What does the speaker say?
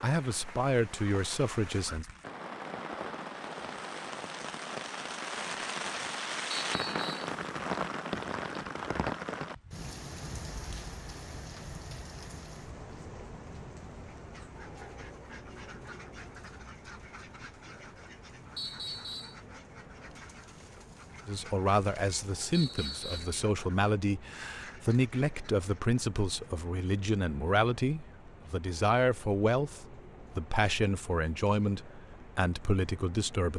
I have aspired to your suffrages and or rather as the symptoms of the social malady, the neglect of the principles of religion and morality, the desire for wealth, the passion for enjoyment, and political disturbance.